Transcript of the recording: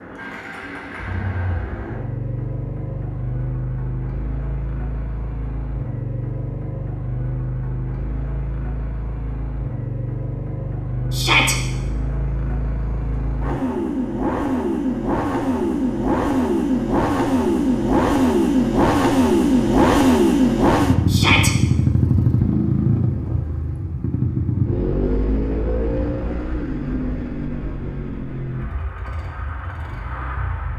Shit!